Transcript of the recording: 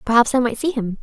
Perhaps I might see him.